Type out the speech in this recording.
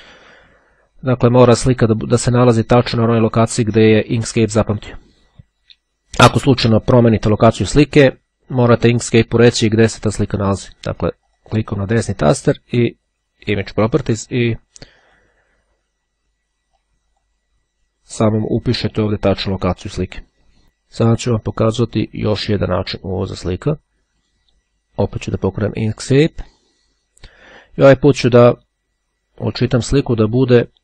Dakle, mora slika da se nalazi tačno na onoj lokaciji gdje je Inkscape zapamtio. Ako slučajno promenite lokaciju slike, morate Inkscape-u reći gdje se ta slika nalazi. Dakle, klikom na desni taster i Image Properties i samo upišete ovdje tačnu lokaciju slike. Sada ću vam pokazati još jedan način uvoza slika. Opet ću da pokrenem Inkscape. I ovaj put ću da očitam sliku da bude